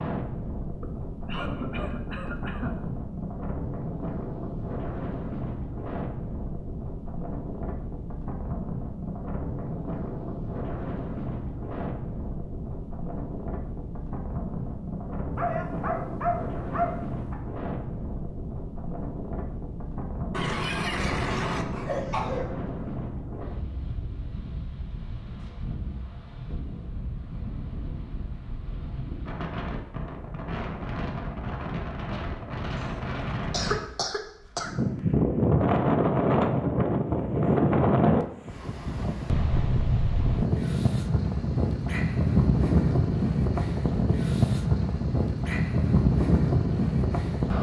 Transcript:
(no speech)